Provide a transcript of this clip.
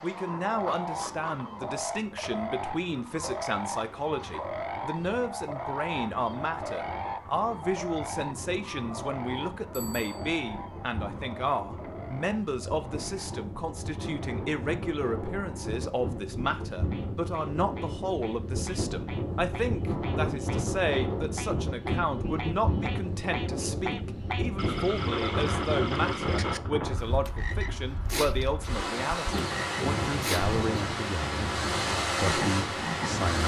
We can now understand the distinction between physics and psychology. The nerves and brain are matter. Our visual sensations when we look at them may be, and I think are, members of the system constituting irregular appearances of this matter, but are not the whole of the system. I think, that is to say, that such an account would not be content to speak, even formally, as though matter, which is a logical fiction, were the ultimate reality. One gallery after gallery,